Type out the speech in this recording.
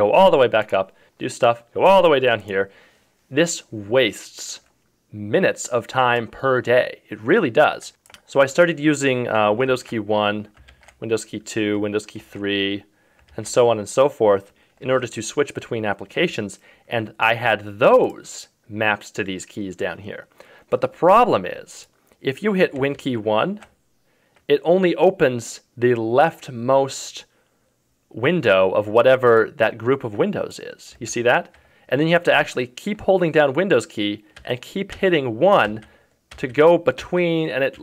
go all the way back up, do stuff, go all the way down here. This wastes minutes of time per day. It really does. So I started using Windows key 1, Windows key 2, Windows key 3, and so on and so forth in order to switch between applications, and I had those mapped to these keys down here. But the problem is, if you hit Win key 1, it only opens the leftmost window of whatever that group of windows is. You see that? And then you have to actually keep holding down Windows key and keep hitting 1 to go between, and it